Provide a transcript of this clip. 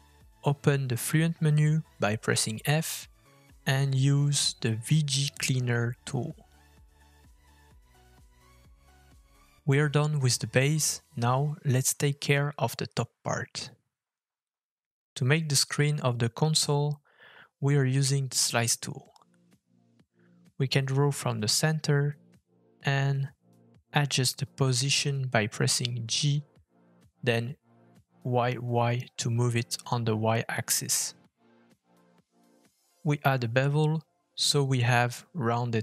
Open the Fluent menu by pressing F and use the VG Cleaner tool. We are done with the base. Now let's take care of the top part. To make the screen of the console, we are using the Slice tool. We can draw from the center and adjust the position by pressing G, then Y to move it on the Y-axis. We add a bevel, so we have rounded